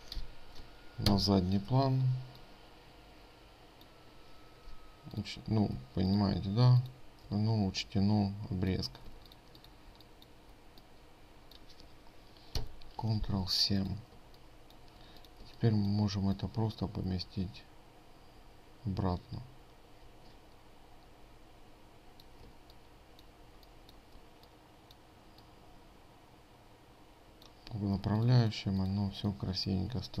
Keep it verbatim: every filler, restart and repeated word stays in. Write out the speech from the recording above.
на задний план. Ну, понимаете, да? Ну, учтено обрезка. контрол семь. Теперь мы можем это просто поместить обратно. По направляющим оно все красивенько стоит.